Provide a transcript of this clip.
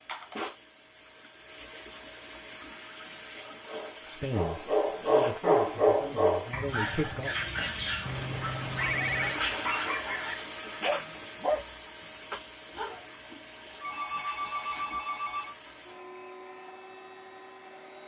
Spain. Yeah, France is December. Why don't we kick off?